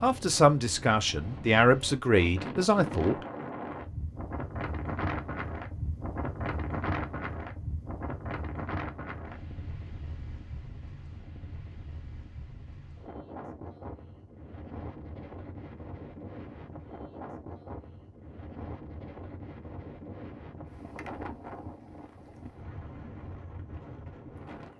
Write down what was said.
After some discussion, the Arabs agreed, as I thought.